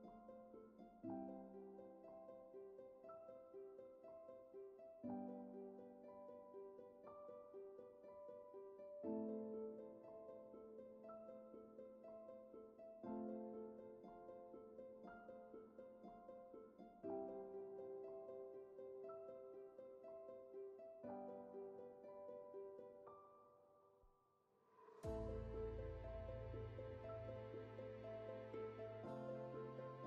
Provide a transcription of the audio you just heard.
(no speech)